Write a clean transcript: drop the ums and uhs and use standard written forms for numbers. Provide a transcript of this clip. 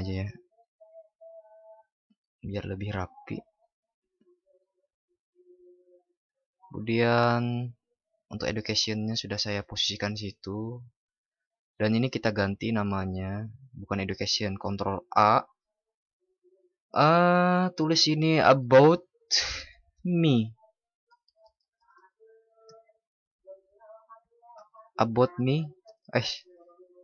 aja ya, biar lebih rapi. Kemudian untuk educationnya sudah saya posisikan situ, dan ini kita ganti namanya, bukan education, Ctrl A. Tulis ini about me. About me.